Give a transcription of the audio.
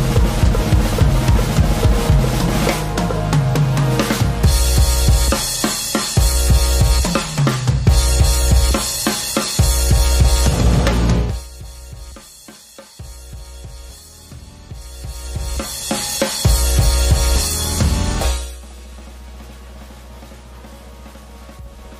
(no speech)